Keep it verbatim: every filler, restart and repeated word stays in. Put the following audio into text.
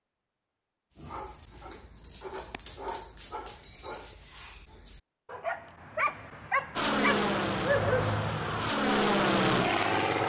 (no speech)